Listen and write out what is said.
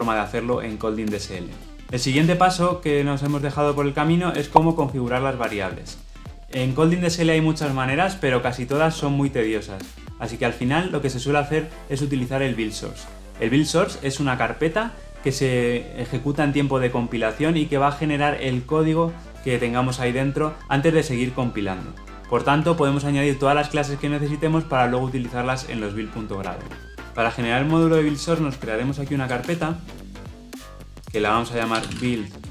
forma de hacerlo en Kotlin DSL. El siguiente paso que nos hemos dejado por el camino es cómo configurar las variables. En Kotlin DSL hay muchas maneras, pero casi todas son muy tediosas, así que al final lo que se suele hacer es utilizar el build source. El build source es una carpeta que se ejecuta en tiempo de compilación y que va a generar el código que tengamos ahí dentro antes de seguir compilando. Por tanto, podemos añadir todas las clases que necesitemos para luego utilizarlas en los build.gradle. Para generar el módulo de build source nos crearemos aquí una carpeta que la vamos a llamar build